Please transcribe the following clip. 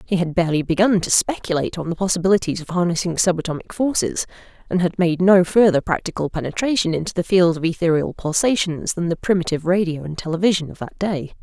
He had barely begun to speculate on the possibilities of harnessing subatomic forces, and had made no further practical penetration into the field of ethereal pulsations than the primitive radio and television of that day.